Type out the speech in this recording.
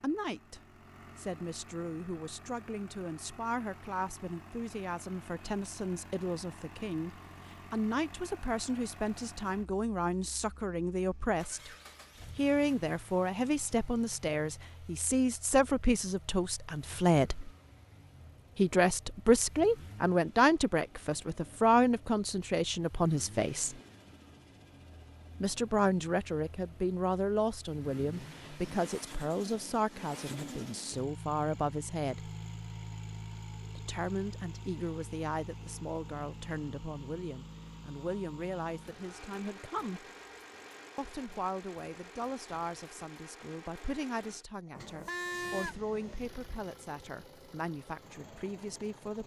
"A knight," said Miss Drew, who was struggling to inspire her class with enthusiasm for Tennyson's Idylls of the King. "A knight was a person who spent his time going round succouring the oppressed." Hearing, therefore, a heavy step on the stairs, he seized several pieces of toast and fled. He dressed briskly and went down to breakfast with a frown of concentration upon his face. Mr. Brown's rhetoric had been rather lost on William, because its pearls of sarcasm had been so far above his head. Determined and eager was the eye that the small girl turned upon William, and William realised that his time had come. Often whiled away the dullest hours of Sunday school by putting out his tongue at her, or throwing paper pellets at her, manufactured previously for the